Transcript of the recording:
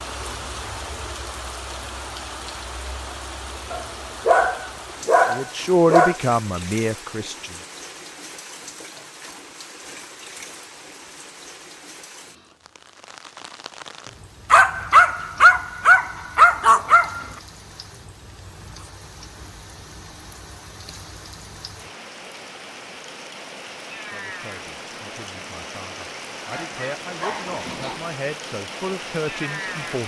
He had surely become a mere Christian. I declare I would not have my head so full of curtains and